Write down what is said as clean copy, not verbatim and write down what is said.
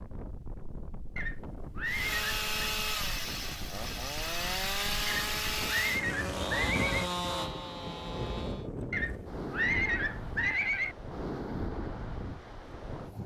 (no speech)